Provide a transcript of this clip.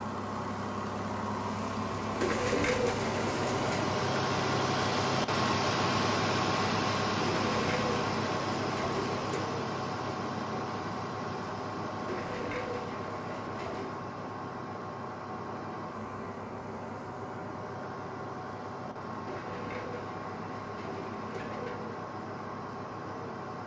(no speech)